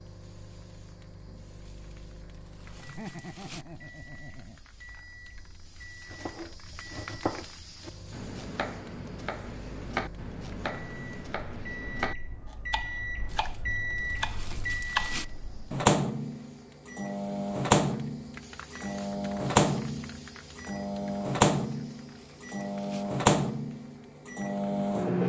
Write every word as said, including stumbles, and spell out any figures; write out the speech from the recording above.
(no speech)